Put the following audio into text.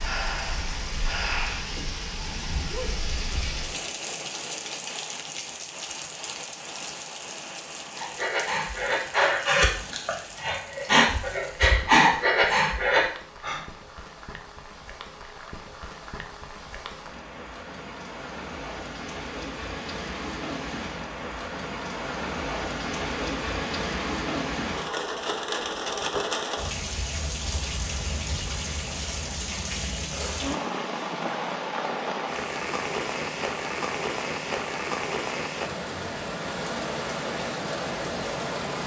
(no speech)